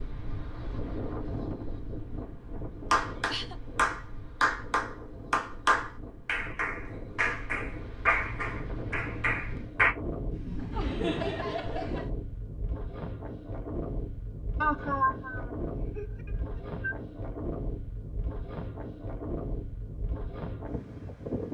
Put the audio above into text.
(no speech)